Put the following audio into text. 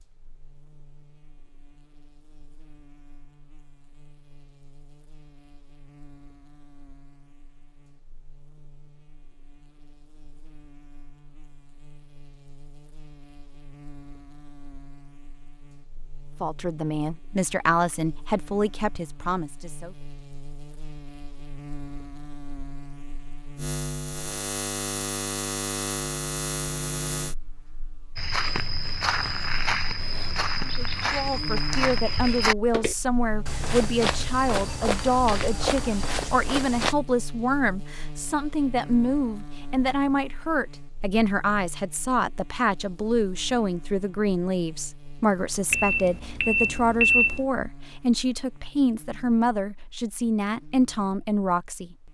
faltered the man. Mr. Allison had fully kept his promise to Sophie. For fear that under the wheels somewhere would be a child, a dog, a chicken, or even a helpless worm, something that moved and that I might hurt. Again her eyes had sought the patch of blue showing through the green leaves. Margaret suspected that the Trotters were poor, and she took pains that her mother should see Nat and Tom and Roxy.